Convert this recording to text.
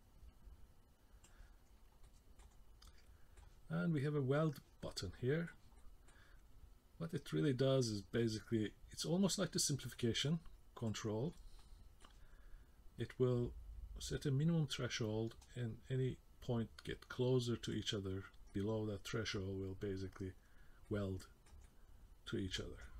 And we have a weld button here. What it really does is basically, it's almost like the simplification control. It will set a minimum threshold, and any point get closer to each other below that threshold will basically weld to each other.